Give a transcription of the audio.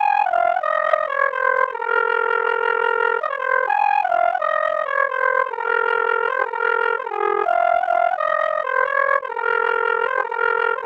(no speech)